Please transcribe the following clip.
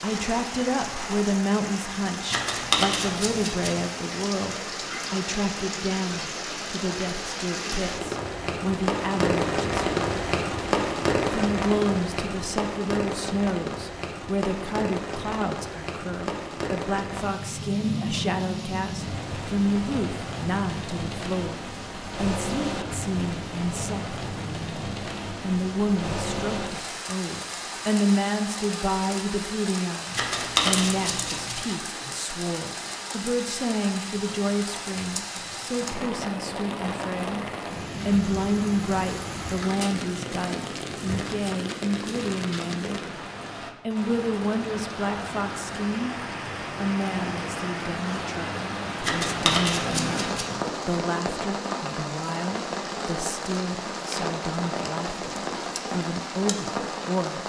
I tracked it up where the mountains hunch, like the vertebrae of the world. I tracked it down to the death-stirred pits, where the avalanches flow. From the glooms to the suckered snows, where the carded clouds are curled. The black fox skin, a shadow cast, from the roof nigh to the floor. And sleep it seemed, and soft, and the woman stroked old. And the man stood by with a brooding eye, and gnashed his teeth and swore. The bird sang for the joy of spring, so piercing, sweet and frail, and blinding bright the land was dight, in gay and glittering manner. And where the wondrous black fox skin, a man slid down the trail, was dying. The laughter of the wild, the still, sardonic laughter of an ogre or